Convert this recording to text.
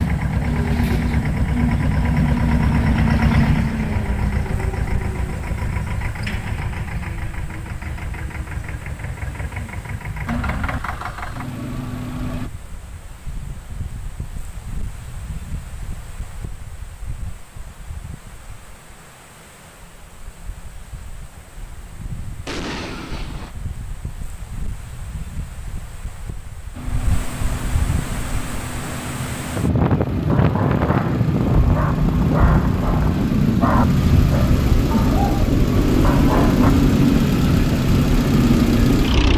(no speech)